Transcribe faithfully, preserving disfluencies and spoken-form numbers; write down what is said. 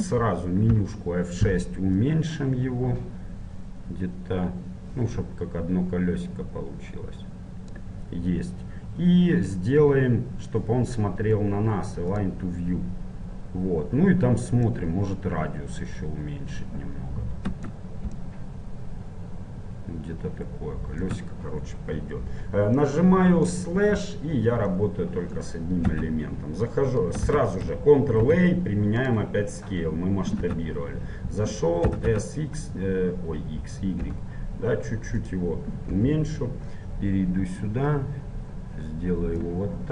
Сразу менюшку эф шесть уменьшим его где-то, ну, чтобы как одно колесико получилось. Есть. И сделаем, чтобы он смотрел на нас, align to view. Вот. Ну и там смотрим, может радиус еще уменьшить немного. Где-то такое колесико, короче, пойдет. Э, нажимаю слэш, и я работаю только с одним элементом. Захожу, сразу же контрол-A, применяем опять scale, мы масштабировали. Зашел, эс икс, э, ой, X, Y, да, чуть-чуть его уменьшу, перейду сюда, сделаю его вот так.